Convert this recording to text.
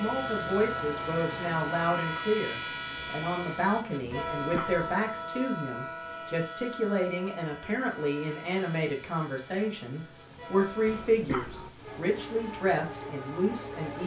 Mulder voices rose now loud and clear, and on the balcony, and with their backs to him, gesticulating and apparently in animated conversation, were 3 figures, richly dressed in loose and